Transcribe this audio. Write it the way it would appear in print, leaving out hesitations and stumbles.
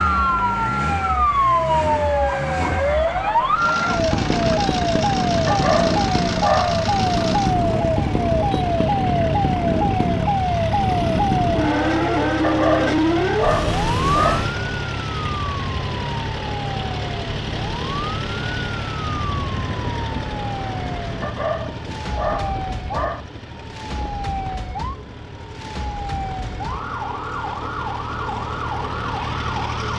(no speech)